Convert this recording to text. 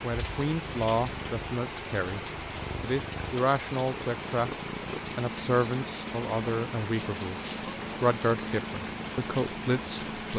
Where the Queen's law does not carry, it is irrational to exact an observance of other and weaker rules. Rudyard Kipling. The Coatlets